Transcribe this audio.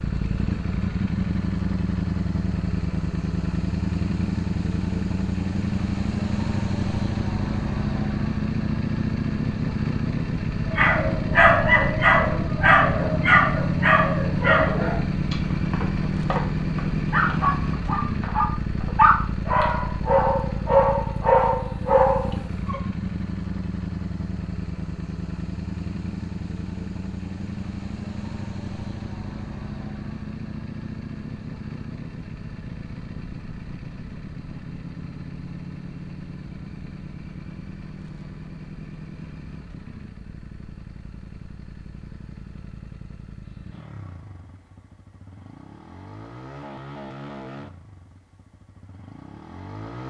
(no speech)